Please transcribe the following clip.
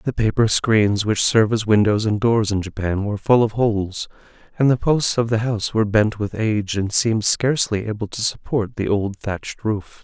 The paper screens which serve as windows and doors in Japan were full of holes, and the posts of the house were bent with age and seemed scarcely able to support the old thatched roof.